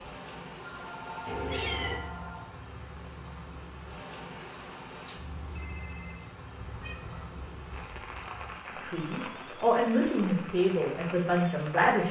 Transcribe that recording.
Tree? Oh, I'm looking his table as a bunch of radish